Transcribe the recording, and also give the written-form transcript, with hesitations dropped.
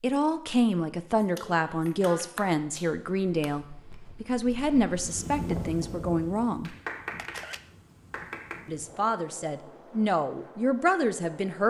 It all came like a thunderclap on Gil's friends here at Greendale, because we had never suspected things were going wrong. His father said, "No, your brothers have been hurt."